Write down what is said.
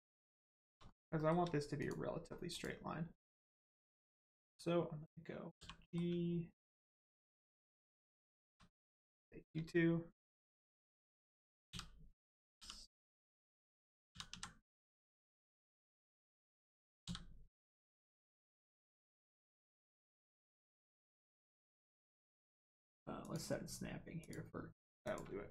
because I want this to be a relatively straight line. So I'm going to go G, Q2, let's set snapping here for, that'll do it.